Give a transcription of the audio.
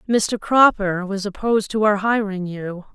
Mr. Cropper was opposed to our hiring you.